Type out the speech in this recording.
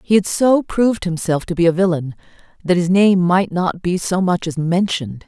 He had so proved himself to be a villain that his name might not be so much as mentioned.